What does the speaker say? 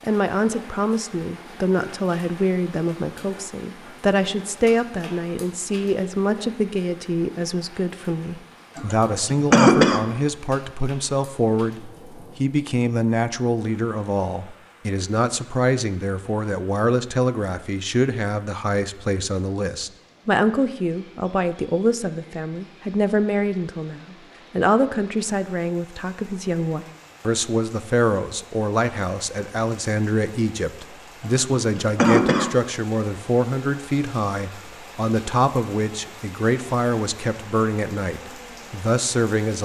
And my aunts had promised me, though not till I had wearied them of my coaxing, that I should stay up that night and see as much of the gaiety as was good for me. Without a single effort on his part to put himself forward, he became the natural leader of all. It is not surprising, therefore, that wireless telegraphy should have the highest place on the list. My Uncle Hugh, albeit the oldest of the family, had never married until now, and all the countryside rang with talk of his young wife. This was the Pharos, or lighthouse, at Alexandria, Egypt. This was a gigantic structure more than 400 feet high, on the top of which a great fire was kept burning at night, thus serving as